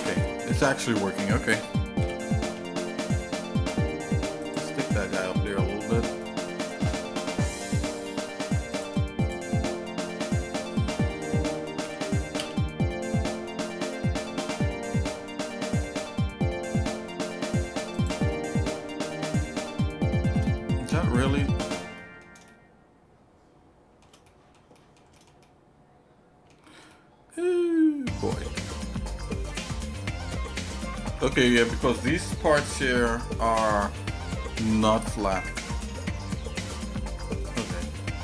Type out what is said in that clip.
Okay, it's actually working. Okay. Stick that guy up there a little bit. Is that really? Boy. Okay, yeah, because these parts here are not flat.